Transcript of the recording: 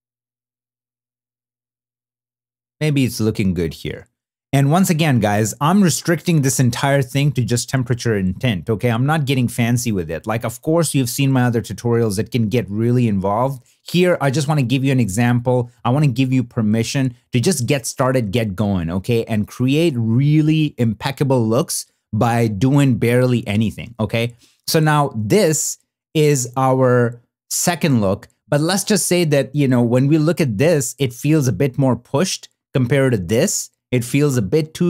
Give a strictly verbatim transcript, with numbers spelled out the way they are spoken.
Maybe it's looking good here. And once again, guys, I'm restricting this entire thing to just temperature intent, okay? I'm not getting fancy with it. Like, of course, you've seen my other tutorials that can get really involved. Here, I just want to give you an example. I want to give you permission to just get started, get going, okay? And create really impeccable looks by doing barely anything, okay? So now this is our second look, but let's just say that, you know, when we look at this, it feels a bit more pushed compared to this. It feels a bit too